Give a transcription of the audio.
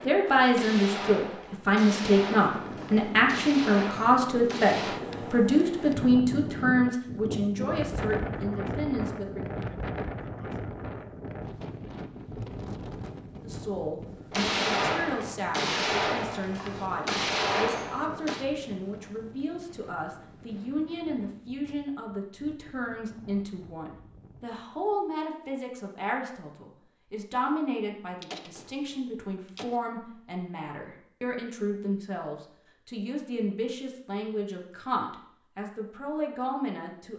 Thereby is understood, if I mistake not, an action from cause to effect, produced between two terms which enjoy a certain independence with regard to the soul, the material side which concerns the body. This observation which reveals to us the union and the fusion of the two terms into one. The whole metaphysics of Aristotle is dominated by the distinction between form and matter. Here intrude themselves, to use the ambitious language of Kant, as the prolegomena to